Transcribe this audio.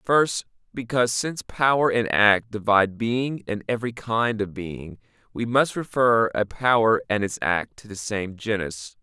First, because since power and act divide being and every kind of being, we must refer a power and its act to the same genus.